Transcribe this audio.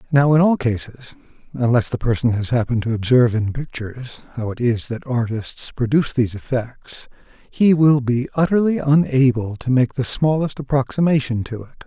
Now, in all cases, unless the person has happened to observe in pictures how it is that artists produce these effects, he will be utterly unable to make the smallest approximation to it.